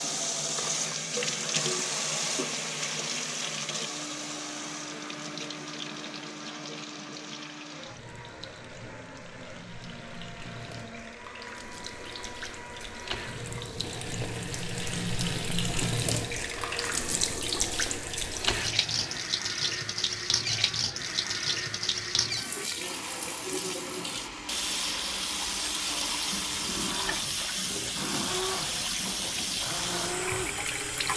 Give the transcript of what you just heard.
(no speech)